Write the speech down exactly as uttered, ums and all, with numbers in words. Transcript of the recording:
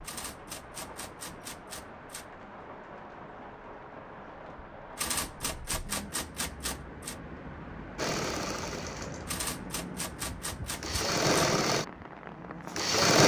(no speech)